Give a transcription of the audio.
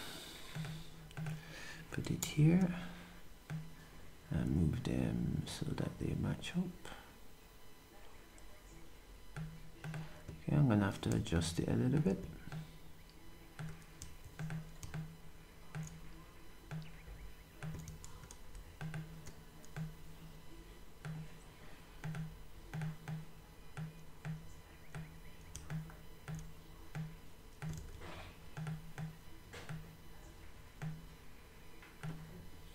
Put it here and move them so that they match up. Okay, I'm gonna have to adjust it a little bit.